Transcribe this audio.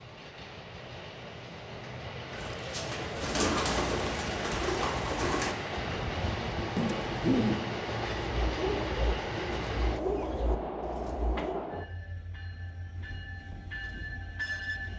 (no speech)